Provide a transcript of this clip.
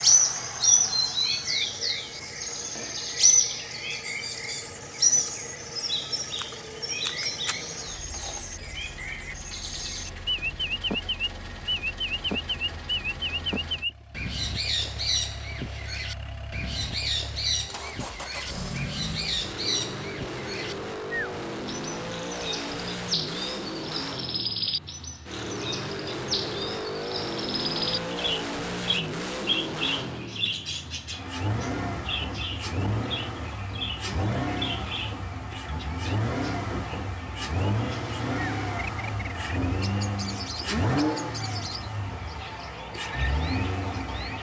(no speech)